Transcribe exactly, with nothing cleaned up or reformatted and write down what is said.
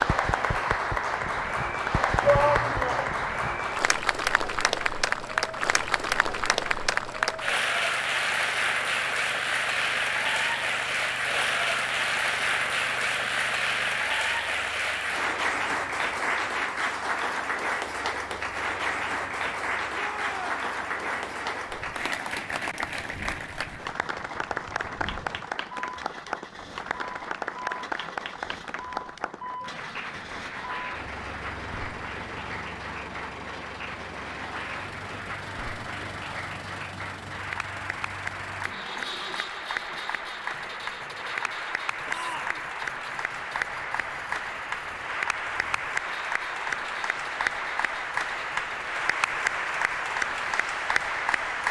(no speech)